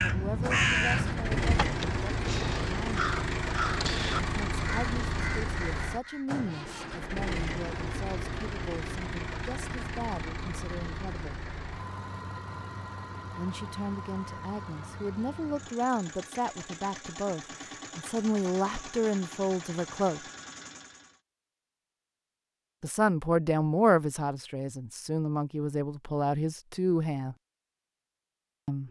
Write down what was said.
Whoever possessed Agnes states with such a meanness of knowing they are themselves capable of something just as bad we consider incredible. Then she turned again to Agnes, who had never looked round but sat with her back to both, and suddenly lapped her in the folds of her cloak. The sun poured down more of his hottest rays, and soon the monkey was able to pull out his 2 hands.